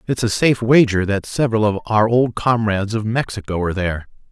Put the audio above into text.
It's a safe wager that several of our old comrades of Mexico are there.